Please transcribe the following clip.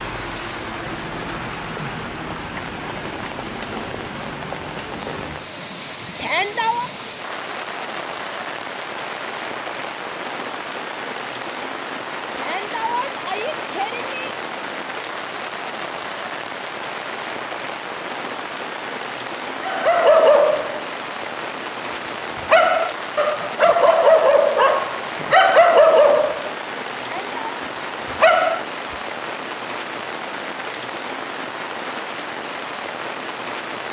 (no speech)